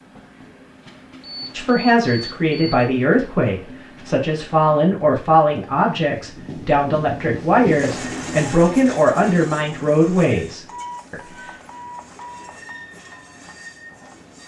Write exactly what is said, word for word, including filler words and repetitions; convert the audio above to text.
Watch for hazards created by the earthquake, such as fallen or falling objects, downed electric wires, and broken or undermined roadways.